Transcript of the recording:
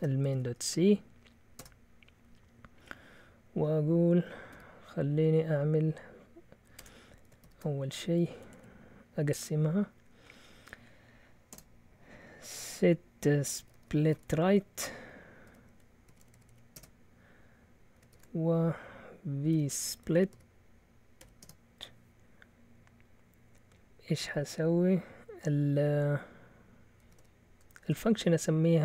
المين دوت سي واقول خليني اعمل اول شيء اقسمها set split right و v split. ايش هسوي الفانكشن اسميها